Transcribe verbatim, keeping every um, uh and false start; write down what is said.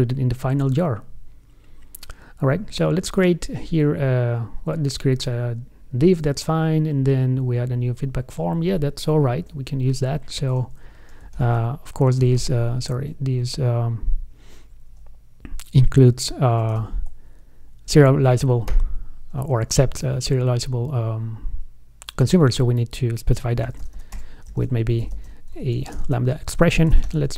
included in the final jar. All right, so let's create here, uh, well, this creates a div, that's fine, and then we add a new feedback form. Yeah, that's all right, we can use that. So uh, of course these, uh, sorry, these um, includes uh, serializable uh, or accepts uh, serializable um, consumer, so we need to specify that with maybe a lambda expression. Let's